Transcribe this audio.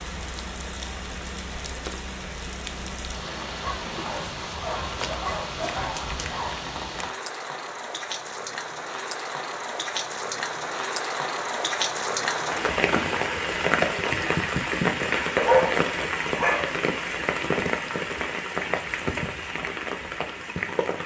(no speech)